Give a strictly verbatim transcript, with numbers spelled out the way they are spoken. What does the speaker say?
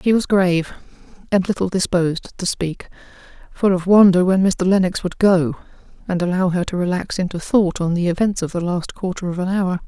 He was grave, and little disposed to speak, full of wonder when Mister Lennox would go, and allow her to relax into thought on the events of the last quarter of an hour.